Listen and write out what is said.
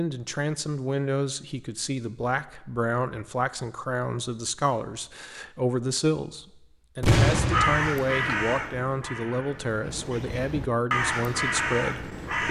and transomed windows he could see the black, brown, and flaxen crowns of the scholars over the sills. And to pass the time away, he walked down to the level terrace where the abbey gardens once had spread.